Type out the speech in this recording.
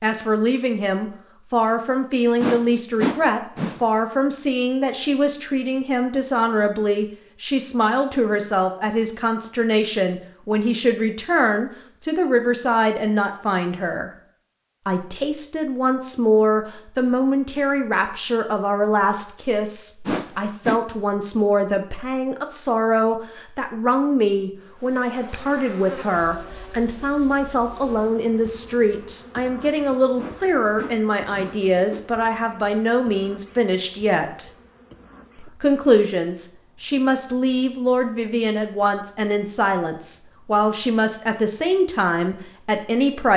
As for leaving him, far from feeling the least regret, far from seeing that she was treating him dishonorably, she smiled to herself at his consternation when he should return to the riverside and not find her. I tasted once more the momentary rapture of our last kiss. I felt once more the pang of sorrow that wrung me when I had parted with her and found myself alone in the street. I am getting a little clearer in my ideas, but I have by no means finished yet. Conclusions. She must leave Lord Vivian at once and in silence, while she must at the same time, at any price,